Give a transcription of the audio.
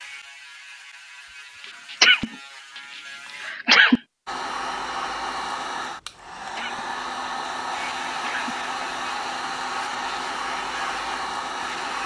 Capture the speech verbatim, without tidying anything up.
(no speech)